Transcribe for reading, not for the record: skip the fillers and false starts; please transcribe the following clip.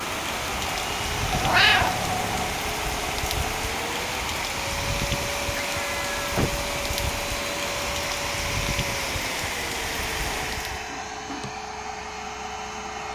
(no speech)